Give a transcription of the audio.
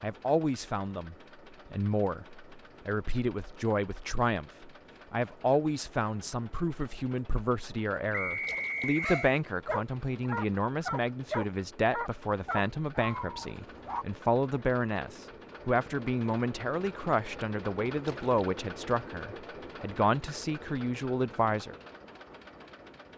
I have always found them, and more. I repeat it with joy, with triumph. I have always found some proof of human perversity or error. Leave the banker contemplating the enormous magnitude of his debt before the phantom of bankruptcy, and follow the Baroness, who after being momentarily crushed under the weight of the blow which had struck her, had gone to seek her usual advisor.